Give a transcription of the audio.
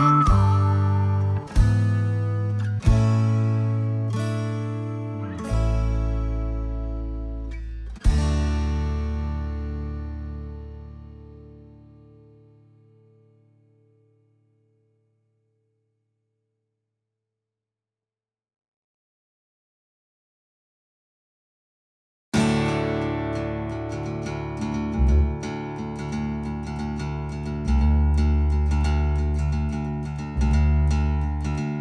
(no speech)